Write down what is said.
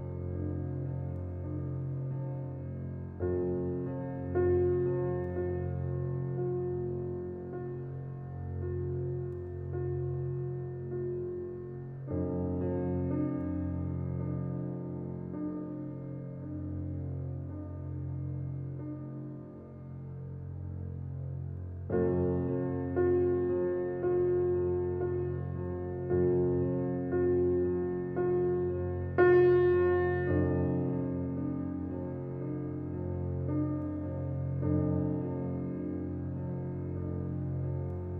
(no speech)